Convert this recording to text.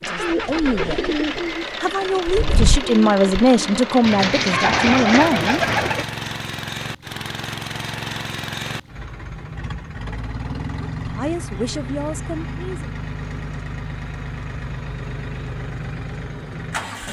The only way. Have I your leave to shoot in my resignation to Comrade Bickersdyke tomorrow morning? Highest wish of yours come pleasing.